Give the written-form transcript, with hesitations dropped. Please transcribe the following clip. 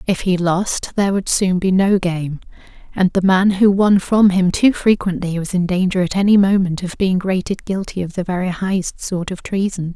If he lost, there would soon be no game, and the man who won from him too frequently was in danger at any moment of being rated guilty of the very highest sort of treason.